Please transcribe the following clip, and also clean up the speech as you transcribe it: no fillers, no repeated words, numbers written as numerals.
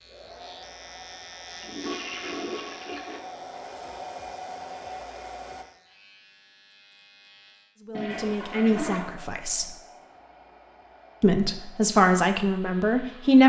Willing to make any sacrifice. As far as I can remember, he never